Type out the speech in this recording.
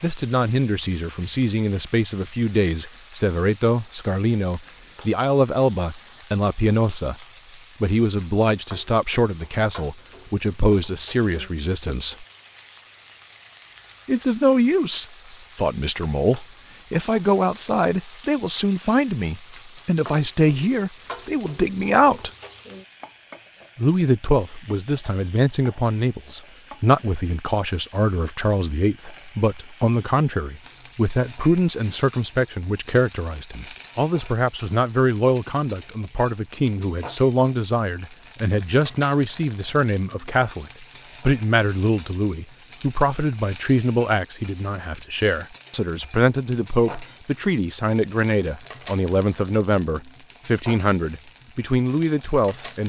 This did not hinder Caesar from seizing in the space of a few days Cevereto, Scarlino, the Isle of Elba, and La Pianosa, but he was obliged to stop short of the castle, which opposed a serious resistance. "It's of no use," thought Mr. Mole. "If I go outside, they will soon find me, and if I stay here, they will dig me out." Louis XII was this time advancing upon Naples, not with the incautious ardor of Charles VIII, but, on the contrary, with that prudence and circumspection which characterized him. All this perhaps was not very loyal conduct on the part of a king who had so long desired, and had just now received the surname of Catholic, but it mattered little to Louis, who profited by treasonable acts he did not have to share. Ambassadors presented to the Pope the treaty signed at Granada on the 11th of November, 1500, between Louis XII and